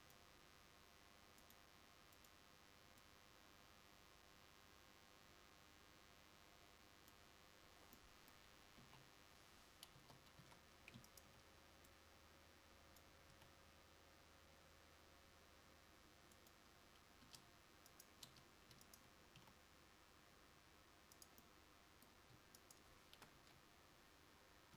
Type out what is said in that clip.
(no speech)